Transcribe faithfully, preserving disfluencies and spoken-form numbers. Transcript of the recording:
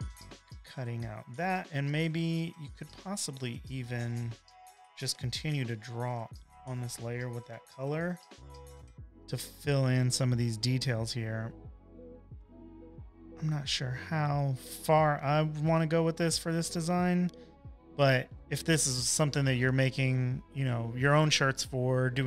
cutting out that, and maybe you could possibly even just continue to draw on this layer with that color to fill in some of these details here. I'm not sure how far I want to go with this for this design, but if this is something that you're making, you know, your own shirts for, doing